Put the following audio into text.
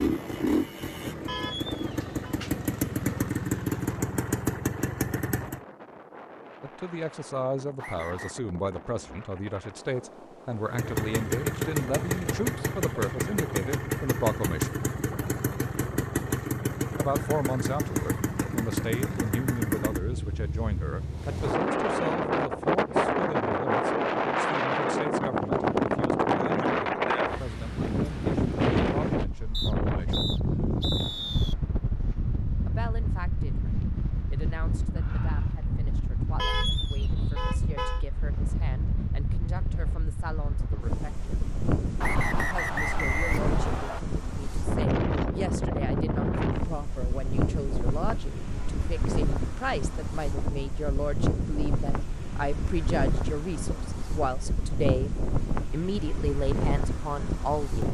To the exercise of the powers assumed by the President of the United States, and were actively engaged in levying troops for the purpose indicated in the proclamation. About 4 months afterward, when the state, in union with others which had joined her, had possessed herself of the forts within the limits which the United States government had refused to grant, the President issued the above-mentioned proclamation. A bell, in fact, did ring. It announced that Madame had finished her toilette and waited for Monsieur to give her his hand and conduct her from the salon to the refectory. Because Monsieur, your lordship permitted me to say, yesterday I did not think proper when you chose your lodging to fix any price that might have made your lordship believe that I prejudged your resources, whilst today immediately laid hands upon all you.